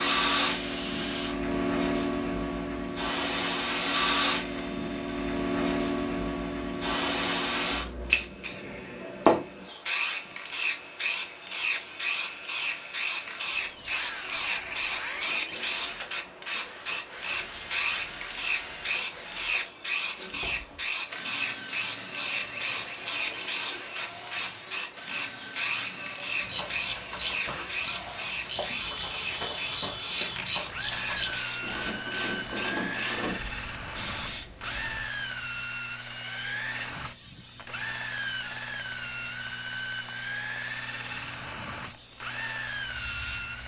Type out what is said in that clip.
(no speech)